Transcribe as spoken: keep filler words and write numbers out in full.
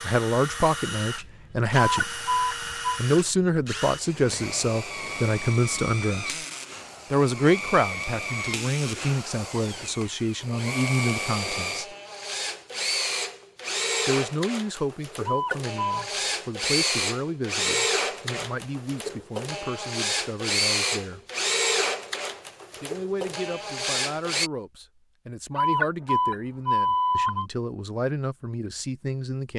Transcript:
had a large pocket knife and a hatchet, and no sooner had the thought suggested itself than I commenced to undress. There was a great crowd packed into the ring of the Phoenix Athletic Association on the evening of the contest. There was no use hoping for help from anyone, for the place was rarely visible, and it might be weeks before any person would discover that I was there. The only way to get up was by ladders or ropes, and it's mighty hard to get there even then, until it was light enough for me to see things in the canyon.